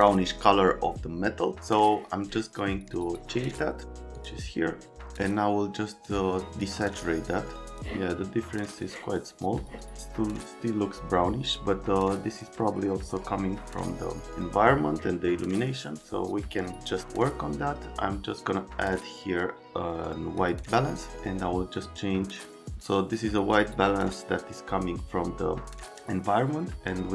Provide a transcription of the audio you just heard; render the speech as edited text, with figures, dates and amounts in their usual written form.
brownish color of the metal. So I'm just going to change that, which is here, and I will just desaturate that. Yeah, the difference is quite small. Still looks brownish, but this is probably also coming from the environment and the illumination, so we can just work on that. I'm just gonna add here a white balance, and I will just change. So this is a white balance that is coming from the environment, and